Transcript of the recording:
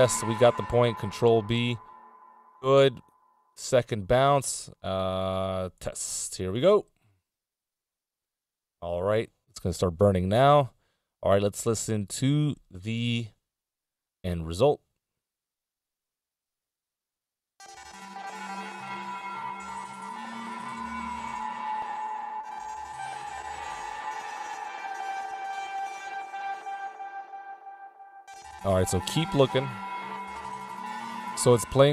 Yes, we got the point. Control B. Good. Second bounce. Test. Here we go. All right. It's going to start burning now. All right. Let's listen to the end result. All right, so keep looking. So it's playing.